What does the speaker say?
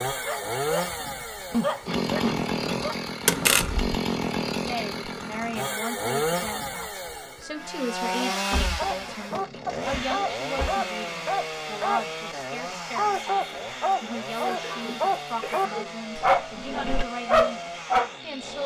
Marion once again. So too is her age turn. How young she was at the lodge was scarce. Her yellow shoes, frock of legends, did you not know the right name? And so